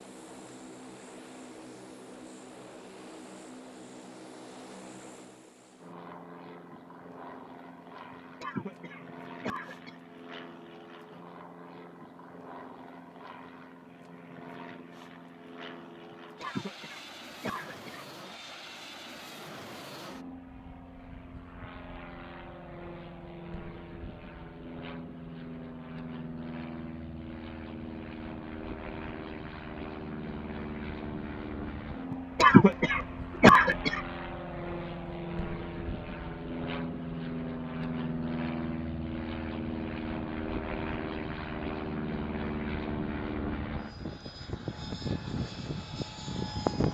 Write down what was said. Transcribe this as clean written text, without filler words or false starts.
(no speech)